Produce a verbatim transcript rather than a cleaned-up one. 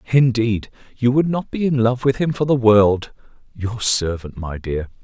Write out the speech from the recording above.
Indeed, you would not be in love with him for the world. Your servant, my dear.